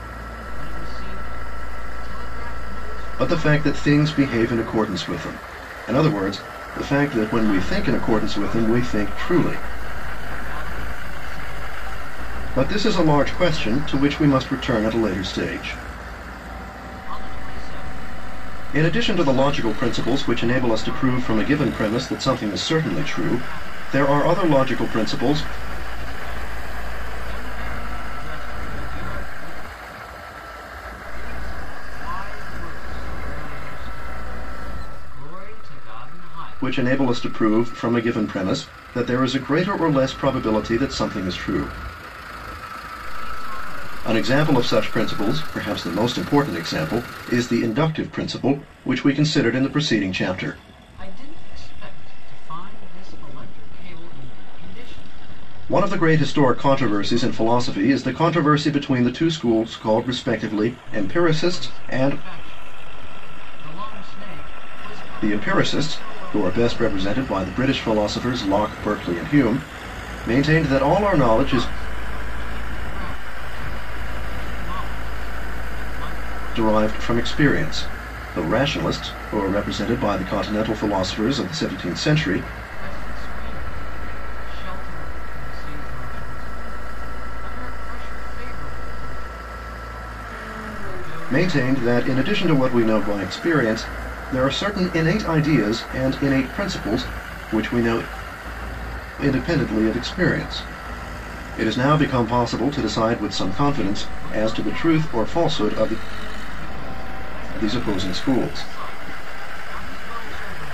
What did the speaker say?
but the fact that things behave in accordance with them. In other words, the fact that when we think in accordance with them, we think truly. But this is a large question to which we must return at a later stage. In addition to the logical principles which enable us to prove from a given premise that something is certainly true, there are other logical principles which enable us to prove from a given premise that there is a greater or less probability that something is true. An example of such principles, perhaps the most important example, is the inductive principle, which we considered in the preceding chapter. I didn't expect to find this electric cable in good condition. One of the great historic controversies in philosophy is the controversy between the two schools called respectively empiricists and the empiricists, who are best represented by the British philosophers Locke, Berkeley, and Hume, maintained that all our knowledge is derived from experience. The rationalists, who are represented by the continental philosophers of the 17th century, maintained that in addition to what we know by experience, there are certain innate ideas and innate principles which we know independently of experience. It has now become possible to decide with some confidence as to the truth or falsehood of these opposing schools.